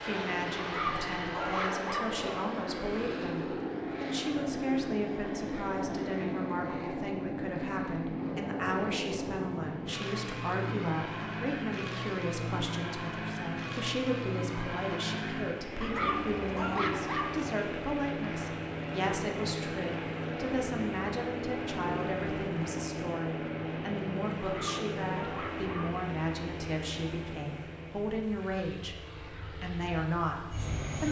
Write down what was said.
She imagined the pretended things until she almost believed them, and she would scarcely have been surprised at any remarkable thing that could have happened. In the hours she spent alone she used to argue out a great many curious questions with herself, for she would be as polite as she could to people who in the least deserved politeness. Yes, it was true. To this imaginative child everything was a story, and the more books she read, the more imaginative she became. Hold in your rage. And they are not. The